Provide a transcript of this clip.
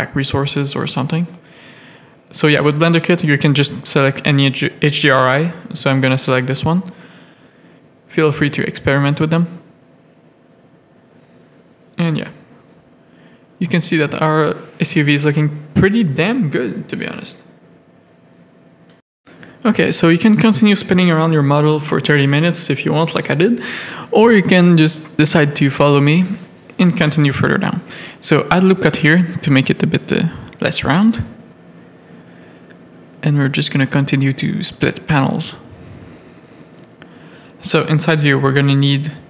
resources or something. So yeah, with BlenderKit, you can just select any HDRI. So I'm going to select this one. Feel free to experiment with them. And yeah, you can see that our SUV is looking pretty damn good, to be honest. Okay, so you can continue spinning around your model for 30 minutes if you want, like I did, or you can just decide to follow me and continue further down. So add loop cut here to make it a bit less round. And we're just going to continue to split panels. So inside here, we're going to need